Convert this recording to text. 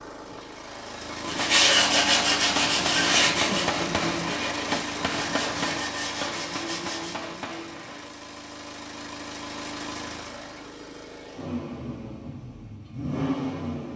(no speech)